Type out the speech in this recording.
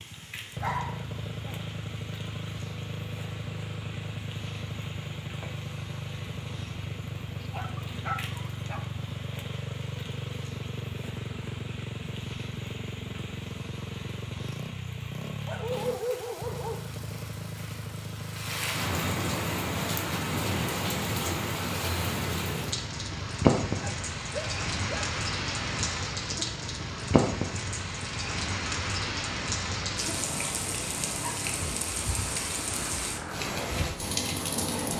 (no speech)